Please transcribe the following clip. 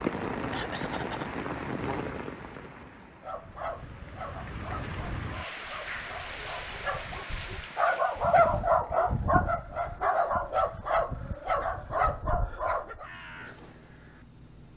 (no speech)